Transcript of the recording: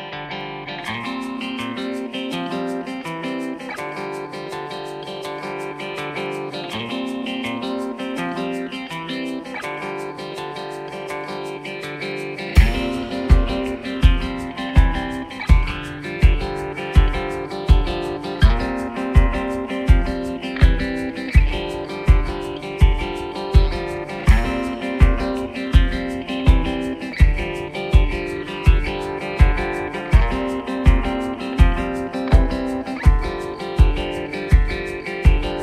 (no speech)